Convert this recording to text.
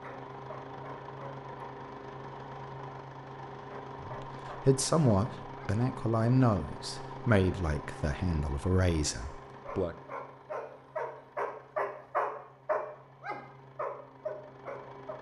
It's somewhat an aquiline nose, made like the handle of a razor. Black.